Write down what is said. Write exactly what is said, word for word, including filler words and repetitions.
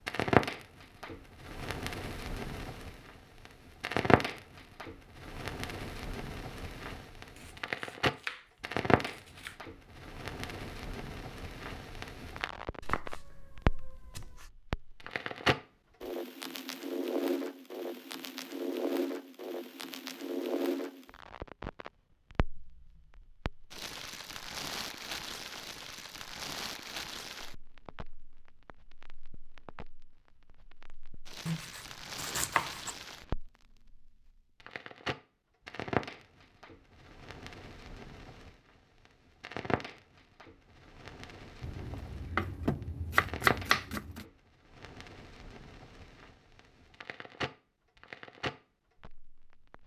(no speech)